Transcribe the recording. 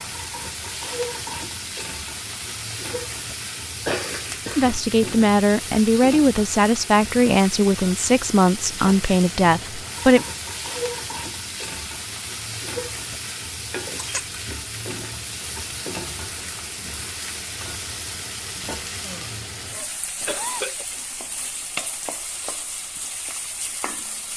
Investigate the matter and be ready with a satisfactory answer within 6 months on pain of death. But it...